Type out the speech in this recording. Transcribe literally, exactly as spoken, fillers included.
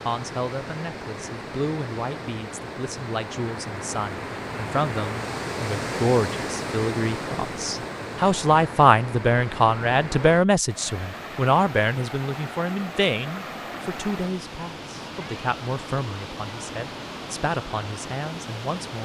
Hans held up a necklace of blue and white beads that glistened like jewels in the sun, and from them hung a gorgeous filigree cross. How shall I find the Baron Conrad to bear a message to him, when our Baron has been looking for him in vain for two days past? Put the cap more firmly upon his head, spat upon his hands, and once more